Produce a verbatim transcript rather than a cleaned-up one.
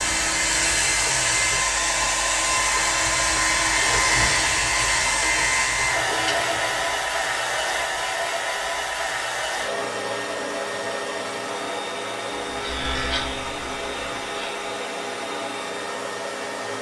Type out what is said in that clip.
(no speech)